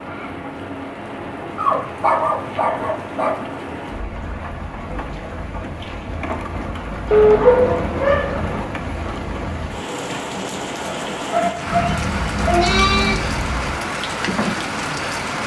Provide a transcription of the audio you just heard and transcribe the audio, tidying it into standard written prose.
(no speech)